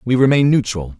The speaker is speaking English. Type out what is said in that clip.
We remain neutral.